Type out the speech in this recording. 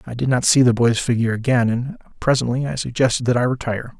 I did not see the boy's figure again, and presently I suggested that I retire.